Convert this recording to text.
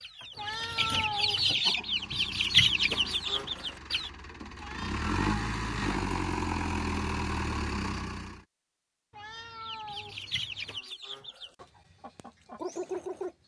(no speech)